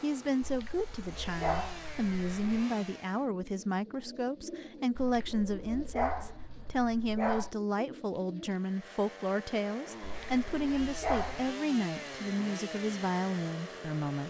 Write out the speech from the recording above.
He has been so good to the child, amusing him by the hour with his microscopes and collections of insects, telling him those delightful old German folklore tales, and putting him to sleep every night to the music of his violin. For a moment